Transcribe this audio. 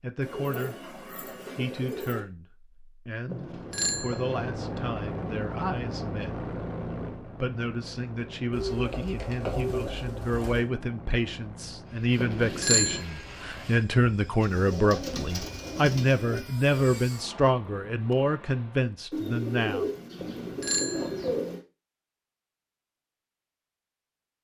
At the corner, he too turned, and, for the last time, their eyes met. But noticing that she was looking at him, he motioned her away with impatience and even vexation, and turned the corner abruptly. I've never been stronger and more convinced than now.